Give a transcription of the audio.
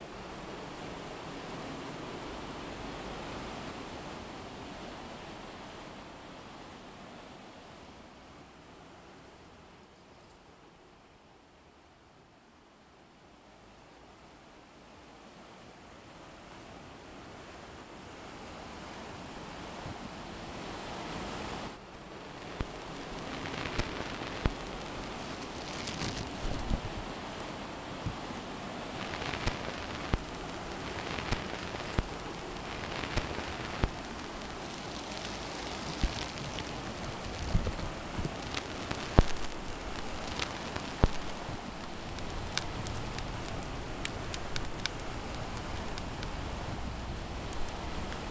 (no speech)